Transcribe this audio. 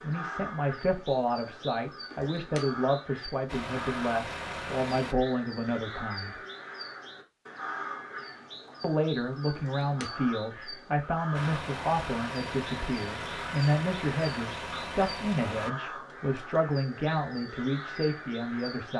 When he sent my 5th ball out of sight, I wished that his love for swiping had been less, or my bowling of another kind. Later, looking around the field, I found that Mr. Hawthorne had disappeared, and that Mr. Hedges, stuck in a hedge, was struggling gallantly to reach safety on the other side.